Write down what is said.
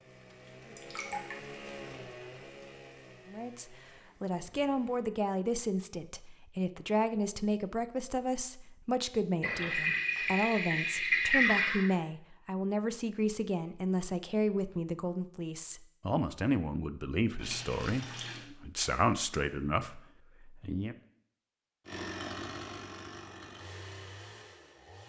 Right, let us get on board the galley this instant, and if the dragon is to make a breakfast of us, much good may it do him. At all events, turn back who may, I will never see Greece again unless I carry with me the Golden Fleece. Almost anyone would believe his story. It sounds straight enough. Yep.